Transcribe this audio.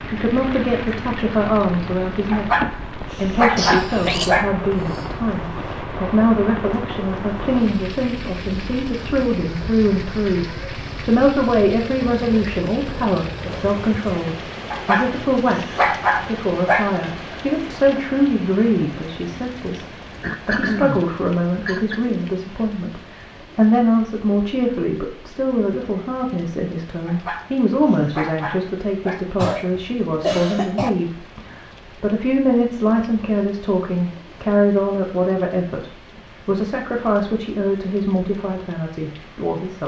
He could not forget the touch of her arms around his neck, impatiently felt as it had been at the time, but now the recollection of her clinging defence of him seemed to thrill him through and through, to melt away every resolution, all power of self-control, as if it were wax before a fire. She looked so truly grieved as she said this, that he struggled for a moment with his real disappointment, and then answered more cheerfully, but still with a little hardness in his tone. He was almost as anxious to take his departure as she was for him to leave, but a few minutes' light and careless talking, carried on at whatever effort, was a sacrifice which he owed to his mortified vanity or his